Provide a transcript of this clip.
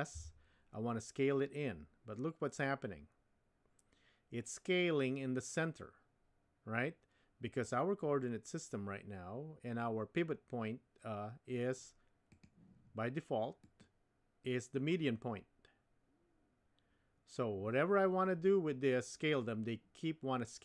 I want to scale it in, but look what's happening. It's scaling in the center, right? Because our coordinate system right now and our pivot point is, by default, is the median point. So whatever I want to do with this, scale them, they keep want to